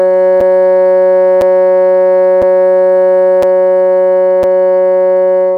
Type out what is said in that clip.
(no speech)